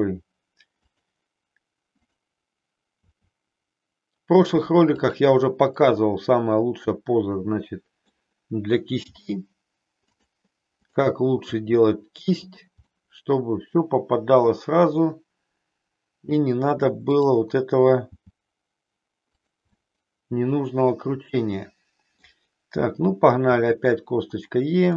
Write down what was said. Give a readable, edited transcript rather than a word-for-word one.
В прошлых роликах я уже показывал самая лучшая поза, значит, для кисти. Как лучше делать кисть, чтобы все попадало сразу. И не надо было вот этого ненужного кручения. Так, ну погнали, опять косточка Е.